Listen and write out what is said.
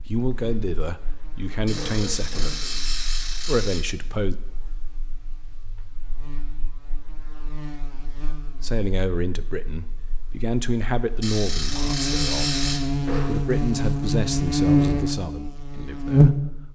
you will go thither, you can obtain settlement, or if any should oppose sailing over into Britain, began to inhabit the northern parts thereof, for the Britons had possessed themselves of the southern, and lived there.